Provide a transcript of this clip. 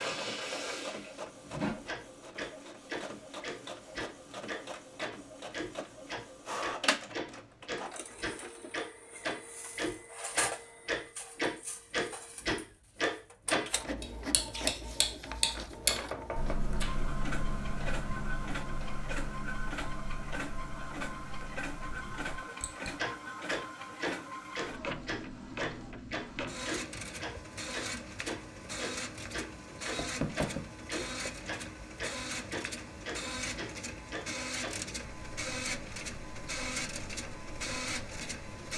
(no speech)